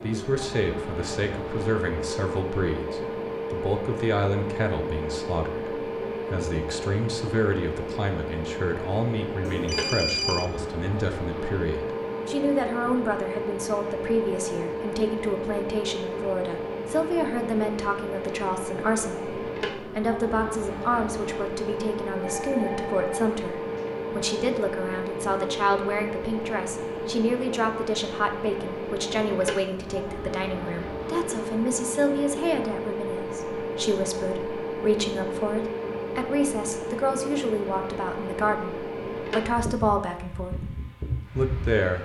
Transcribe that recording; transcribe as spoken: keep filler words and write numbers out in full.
These were saved for the sake of preserving the several breeds, the bulk of the island cattle being slaughtered, as the extreme severity of the climate ensured all meat remaining fresh for almost an indefinite period. She knew that her own brother had been sold the previous year and taken to a plantation in Florida. Sylvia heard the men talking of the Charleston arsenal, and of the boxes of arms which were to be taken on the schooner to Fort Sumter. When she did look around and saw the child wearing the pink dress, she nearly dropped the dish of hot bacon, which Jenny was waiting to take to the dining room. "That's off in Missy Sylvia's hair, that ribbon is," she whispered, reaching up for it. At recess, the girls usually walked about in the garden, or tossed a ball back and forth. "Look there,"